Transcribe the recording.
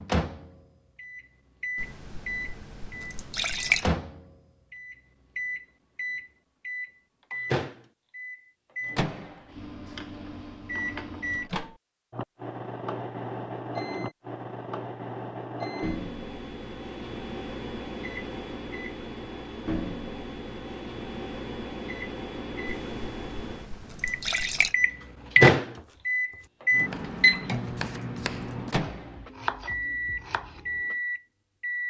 (no speech)